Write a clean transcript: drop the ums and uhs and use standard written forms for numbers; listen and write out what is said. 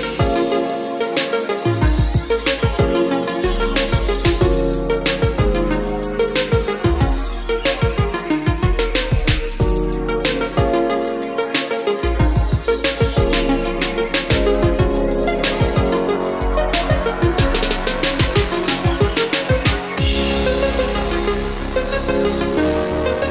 (no speech)